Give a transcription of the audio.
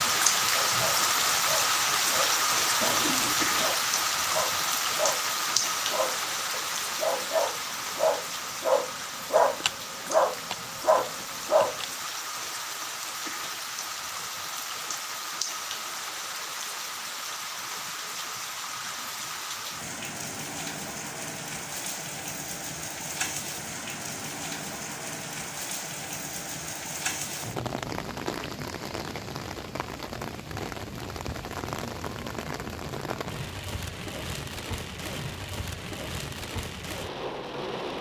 (no speech)